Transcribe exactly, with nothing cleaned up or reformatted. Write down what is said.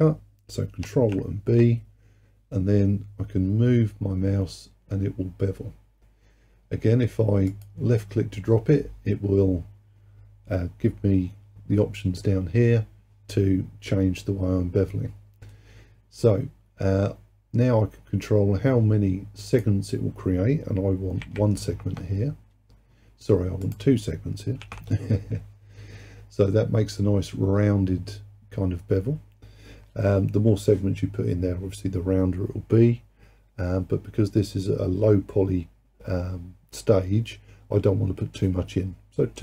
shortcut, so Control and B, and then I can move my mouse and it will bevel. Again, if I left click to drop it, it will uh, give me the options down here to change the way I'm beveling. So uh, now I can control how many segments it will create, and I want one segment here. Sorry, I want two segments here. So that makes a nice rounded kind of bevel. Um, the more segments you put in there, obviously the rounder it will be. Um, but because this is a low poly um, stage, I don't want to put too much in. So